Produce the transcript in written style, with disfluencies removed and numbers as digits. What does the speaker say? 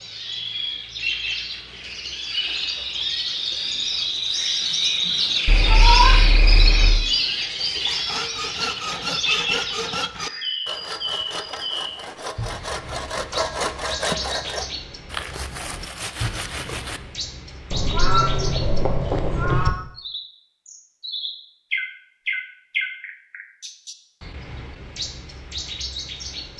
(no speech)